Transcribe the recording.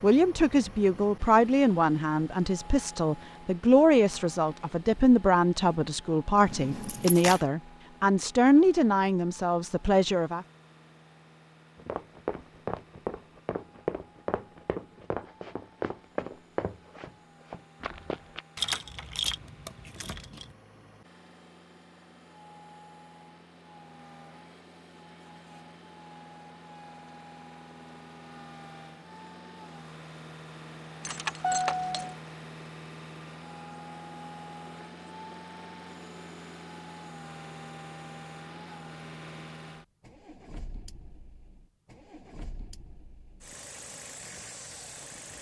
William took his bugle proudly in one hand and his pistol, the glorious result of a dip in the bran tub at a school party, in the other, and sternly denying themselves the pleasure of